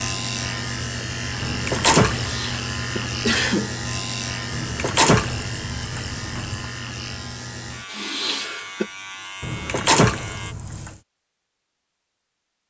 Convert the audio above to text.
(no speech)